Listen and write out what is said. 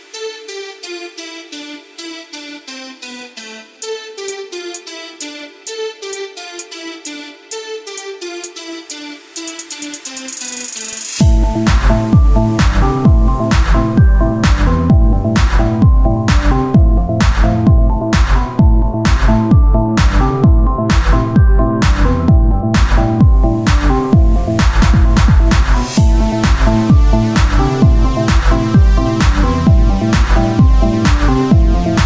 (no speech)